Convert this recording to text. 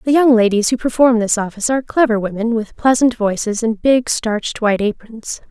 The young ladies who perform this office are clever women with pleasant voices and big starched white aprons.